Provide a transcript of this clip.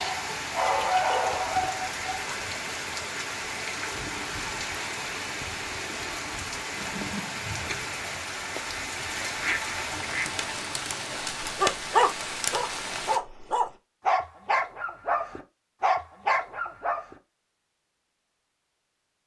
(no speech)